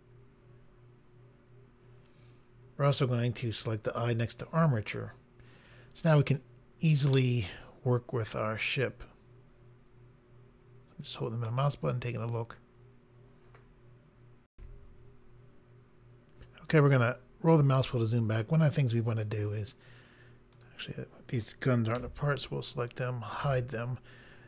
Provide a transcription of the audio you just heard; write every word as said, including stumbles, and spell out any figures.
We're also going to select the eye next to armature. So now we can easily work with our ship. I'm just holding the mouse button, taking a look. Okay, we're going to roll the mouse wheel to zoom back. One of the things we want to do is, actually, these guns aren't apart, so we'll select them, hide them.